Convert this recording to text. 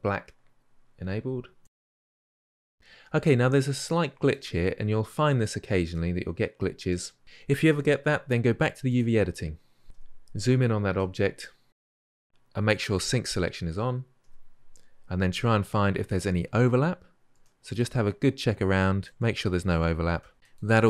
black enabled. Okay, now there's a slight glitch here, and you'll find this occasionally, that you'll get glitches. If you ever get that, then go back to the UV editing. Zoom in on that object and make sure sync selection is on, and then try and find if there's any overlap. So just have a good check around, make sure there's no overlap. That'll